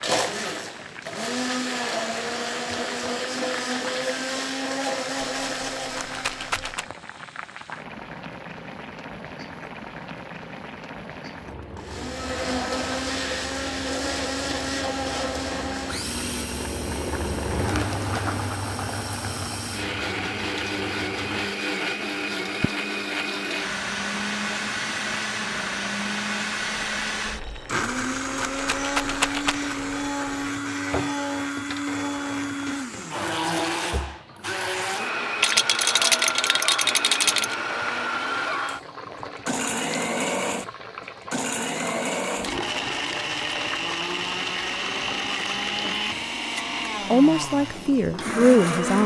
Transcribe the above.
Almost like fear grew in his eyes.